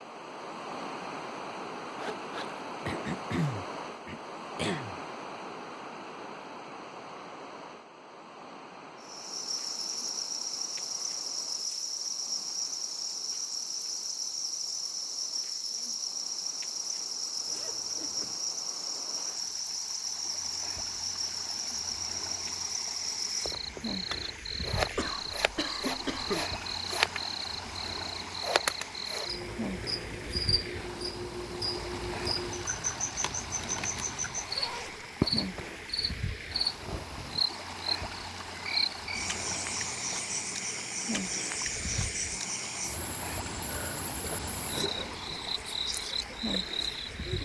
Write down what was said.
(no speech)